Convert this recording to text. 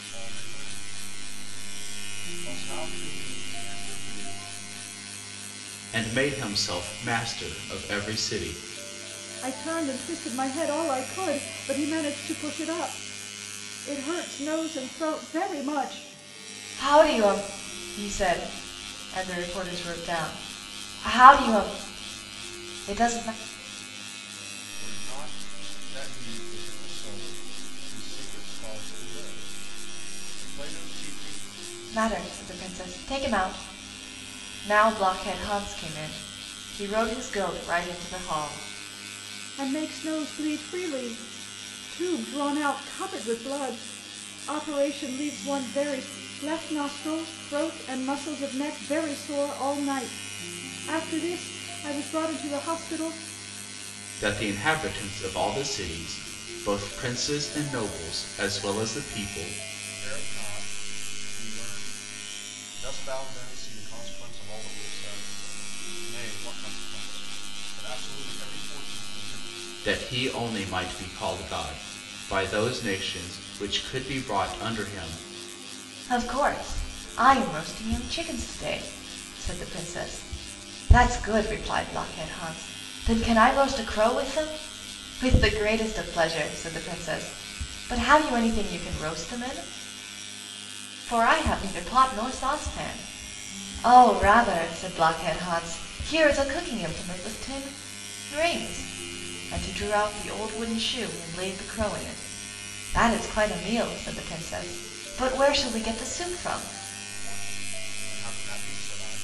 and made himself master of every city. I turned and twisted my head all I could, but he managed to push it up. It hurts nose and throat very much. How do you, he said, as the reporters wrote down. How do you, it doesn't matter. Matter, said the princess. Take him out. Now Blockhead Hans came in. He rode his goat right into the hall. And makes nose bleed freely. Tube drawn out, covered with blood. Operation leaves one very left nostril, throat, and muscles of neck very sore all night. After this, I was brought into the hospital. That the inhabitants of all the cities, both princes and nobles, as well as the people, dost thou then see the consequence of all that we have said? Nay, what consequence? That absolutely every fortune that he only might be called God by those nations which could be brought under him. Of course. I am roasting young chickens today, said the princess. That's good, replied Blockhead Hans. Then can I roast a crow with them? With the greatest of pleasure, said the princess. But have you anything you can roast them in? For I have neither pot nor saucepan. Oh, rather, said Blockhead Hans. Here is a cooking implement with 10 rings. And he drew out the old wooden shoe and laid the crow in it. That is quite a meal, said the princess. But where shall we get the soup from?